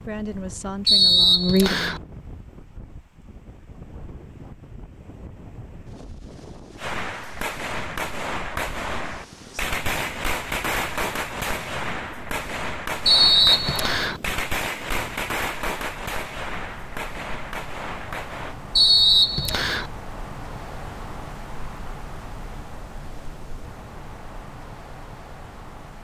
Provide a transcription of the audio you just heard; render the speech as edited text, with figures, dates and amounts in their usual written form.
Brandon was sauntering along, reading.